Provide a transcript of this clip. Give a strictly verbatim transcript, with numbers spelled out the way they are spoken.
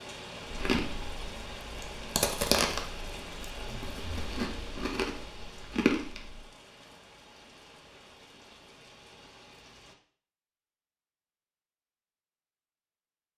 (no speech)